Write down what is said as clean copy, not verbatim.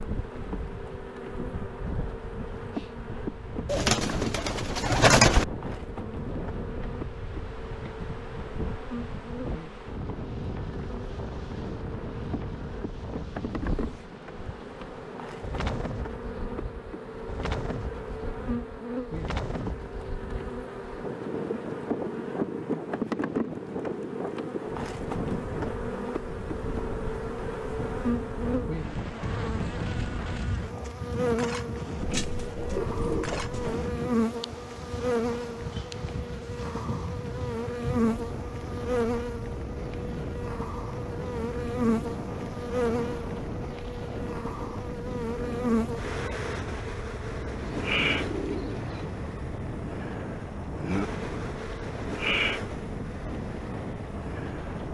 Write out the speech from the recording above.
(no speech)